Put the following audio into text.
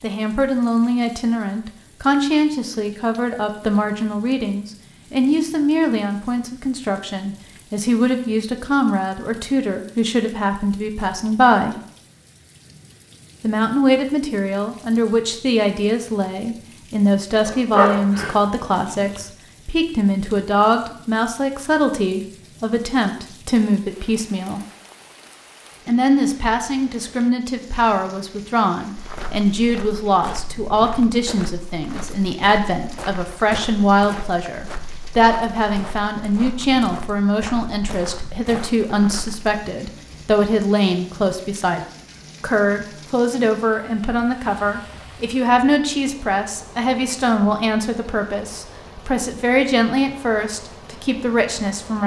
The hampered and lonely itinerant conscientiously covered up the marginal readings and used them merely on points of construction, as he would have used a comrade or tutor who should have happened to be passing by. The mountain-weighted material under which the ideas lay, in those dusty volumes called the classics, piqued him into a dogged, mouse-like subtlety of attempt to move it piecemeal. And then this passing discriminative power was withdrawn, and Jude was lost to all conditions of things in the advent of a fresh and wild pleasure, that of having found a new channel for emotional interest hitherto unsuspected, though it had lain close beside. Curd, close it over and put on the cover. If you have no cheese press, a heavy stone will answer the purpose. Press it very gently at first to keep the richness from